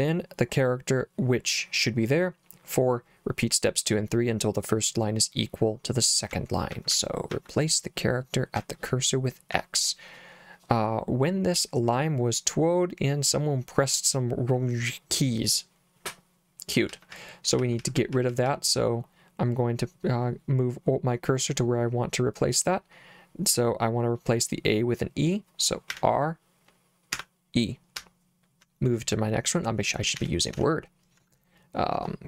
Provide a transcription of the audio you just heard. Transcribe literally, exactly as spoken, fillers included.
then the character which should be there. Four, repeat steps two and three until the first line is equal to the second line. So replace the character at the cursor with X. Uh, when this line was twirled in, someone pressed some wrong keys. Cute. So we need to get rid of that. So I'm going to uh, move my cursor to where I want to replace that. So I want to replace the A with an E. So R, E. Move to my next one. I should be using Word. Um,